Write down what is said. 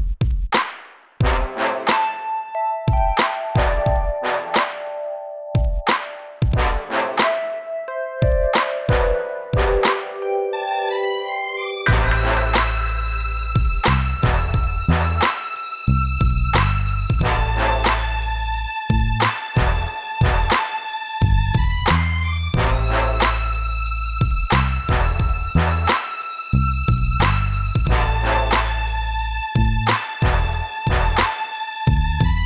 (no speech)